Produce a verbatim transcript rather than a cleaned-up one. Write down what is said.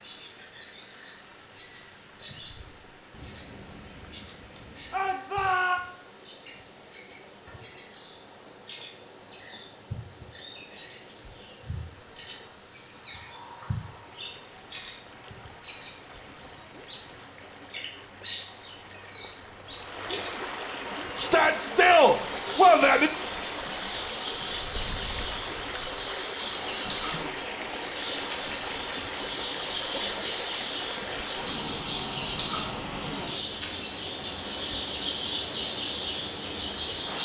Stand still! Well then...